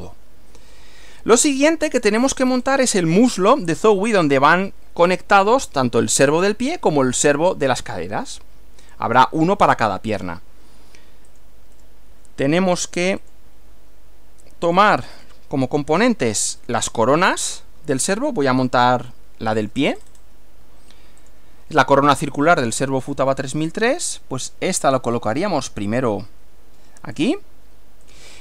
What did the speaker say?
Lo siguiente que tenemos que montar es el muslo de Zowie, donde van conectados tanto el servo del pie como el servo de las caderas. Habrá uno para cada pierna. Tenemos que tomar como componentes las coronas del servo. Voy a montar la del pie. La corona circular del servo Futaba 3003. Pues esta la colocaríamos primero aquí.